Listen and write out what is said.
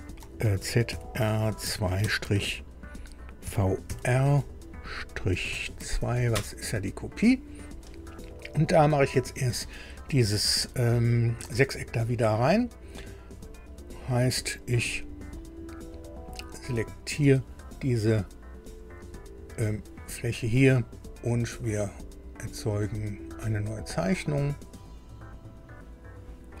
ZR2-VR-2, was ist ja die Kopie? Und da mache ich jetzt erst dieses Sechseck da wieder rein. Heißt, ich selektiere diese Fläche hier und wir erzeugen eine neue Zeichnung.